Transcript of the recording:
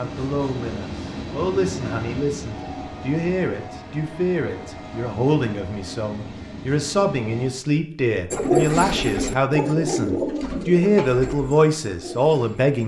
The loneliness. Oh, listen, honey, listen. Do you hear it? Do you fear it? You're holding of me so. You're a-sobbing in your sleep, dear, and your lashes, how they glisten. Do you hear the little voices, all a-begging